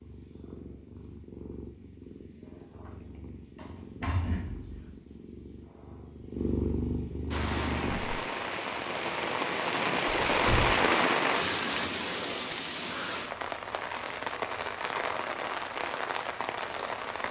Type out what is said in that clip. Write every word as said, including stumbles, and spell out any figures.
(no speech)